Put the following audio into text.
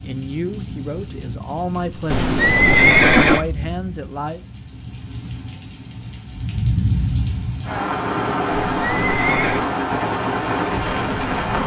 In you, he wrote, is all my pleasure. In my right hands it lies.